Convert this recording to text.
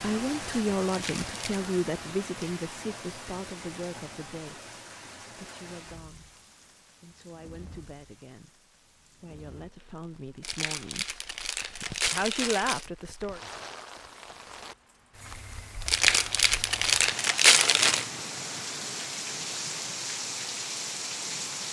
I went to your lodging to tell you that visiting the sick was part of the work of the day, but you were gone, and so I went to bed again, where your letter found me this morning. How she laughed at the story.